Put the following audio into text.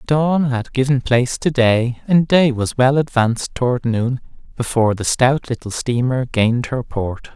Dawn had given place to day, and day was well advanced toward noon before the stout little steamer gained her port.